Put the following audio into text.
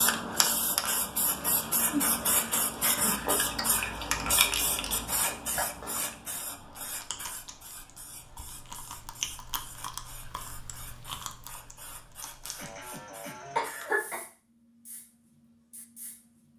(no speech)